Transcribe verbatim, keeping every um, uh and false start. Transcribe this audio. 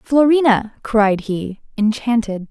"Florina!" cried he, enchanted.